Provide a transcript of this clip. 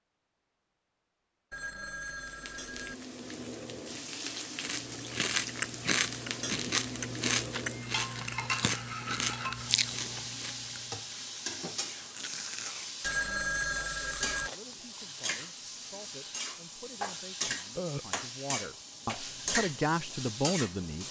Salt it and put it in a baking pan with a pint of water. Cut a gash to the bone of the meat